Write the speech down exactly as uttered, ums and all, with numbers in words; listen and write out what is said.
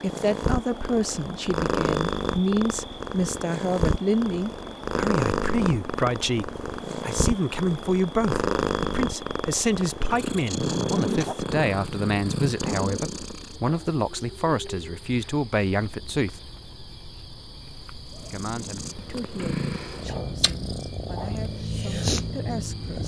If that other person, she began, means Mister Herbert Linley... Hurry, I pray you, cried she. I see them coming for you both. The Prince has sent his pikemen. On the fifth day after the man's visit, however, one of the Locksley foresters refused to obey young Fitzooth. Commands him to hear me, chosen, but I have something to ask first.